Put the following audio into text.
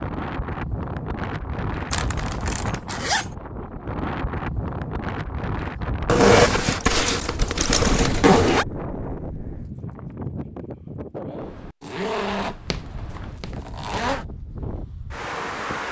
(no speech)